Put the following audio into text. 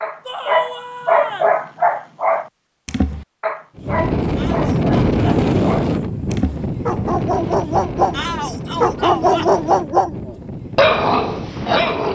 Boa! Ow! Ow! Ow!